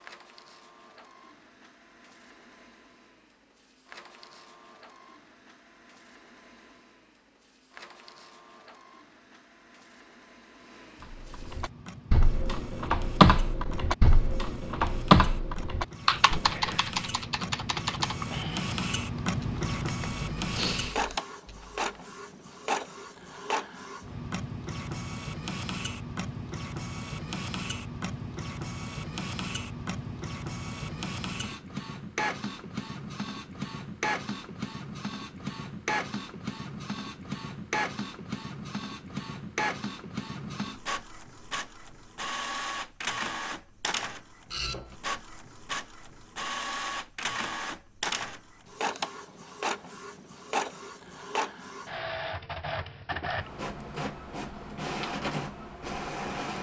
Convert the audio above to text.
(no speech)